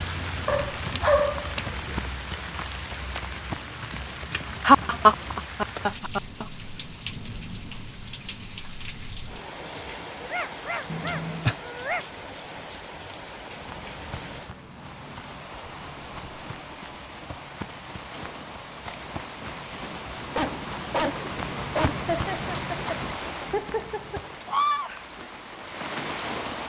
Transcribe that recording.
(no speech)